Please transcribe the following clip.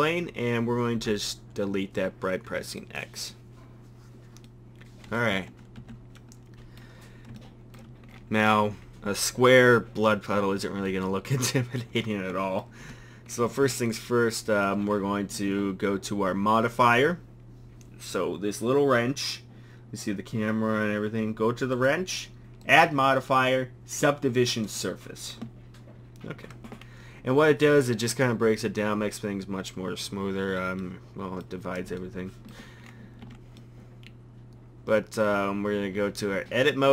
and we're going to delete that by pressing X. Alright. Now, a square blood puddle isn't really going to look intimidating at all. So first things first, we're going to go to our modifier. So this little wrench, you see the camera and everything, go to the wrench, add modifier, subdivision surface. Okay. And what it does, it just kind of breaks it down, makes things much more smoother. Well, it divides everything. But we're going to go to our edit mode.